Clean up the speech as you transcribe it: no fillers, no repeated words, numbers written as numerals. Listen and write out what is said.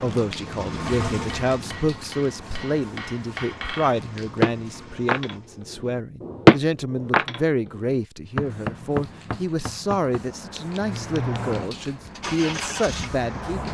Although she called it wicked, the child spoke so as plainly to indicate pride in her granny's preeminence in swearing. The gentleman looked very grave to hear her, for he was sorry that such a nice little girl should be in such bad keeping.